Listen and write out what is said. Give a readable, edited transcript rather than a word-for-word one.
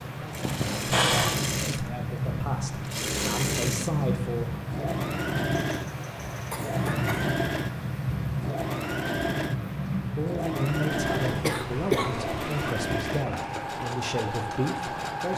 They've got past. They side for... All in no time quickly over on Christmas Day in the shape of beef, very